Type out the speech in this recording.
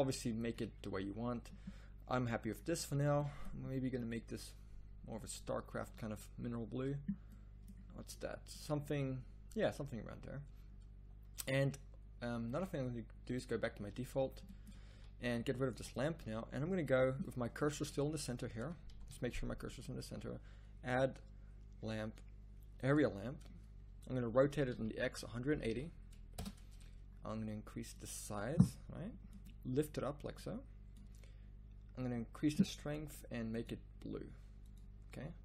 obviously make it the way you want. I'm happy with this for now. I'm maybe gonna make this more of a StarCraft kind of mineral blue. What's that? Something, yeah, something around there. And another thing I'm going to do is go back to my default and get rid of this lamp now. And I'm going to go with my cursor still in the center here. Just make sure my cursor's in the center. Add lamp, area lamp. I'm going to rotate it on the X 180. I'm going to increase the size, right? Lift it up like so. I'm going to increase the strength and make it blue. Okay.